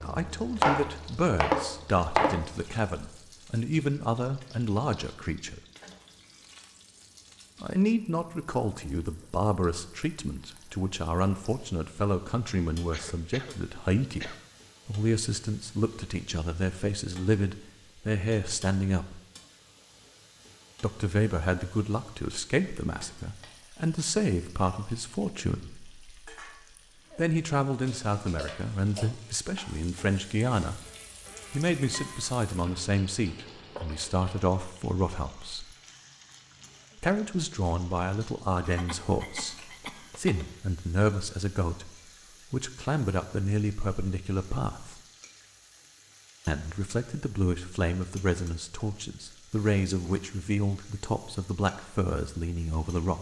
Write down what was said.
I told you that birds darted into the cavern, and even other and larger creatures. I need not recall to you the barbarous treatment to which our unfortunate fellow countrymen were subjected at Haiti. All the assistants looked at each other, their faces livid, their hair standing up. Dr. Weber had the good luck to escape the massacre and to save part of his fortune. Then he travelled in South America, and especially in French Guiana. He made me sit beside him on the same seat, and we started off for Rothalps. Carriage was drawn by a little Ardennes horse, thin and nervous as a goat, which clambered up the nearly perpendicular path, and reflected the bluish flame of the resinous torches, the rays of which revealed the tops of the black firs leaning over the rock.